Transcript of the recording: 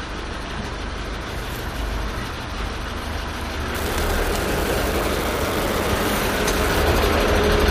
(no speech)